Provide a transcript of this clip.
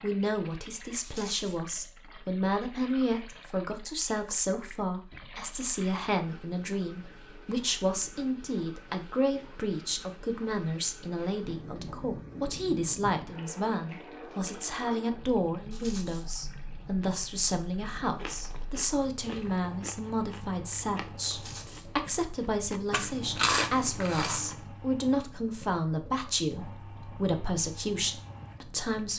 We know what his displeasure was when Madame Henriette forgot herself so far as to see a hen in a dream, which was indeed a grave breach of good manners in a lady of the court. What he disliked in Miss Van was its having a door and windows, and thus resembling a house. The solitary man is a modified savage, accepted by civilization. As for us, we do not confound a battue with a persecution, but times